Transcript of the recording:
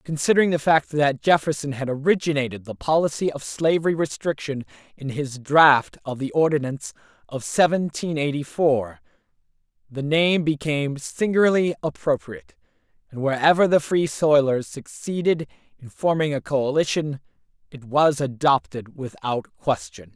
considering the fact that Jefferson had originated the policy of slavery restriction in his draft of the Ordinance of 1784. The name became singularly appropriate, and wherever the Free Soilers succeeded in forming a coalition, it was adopted without question.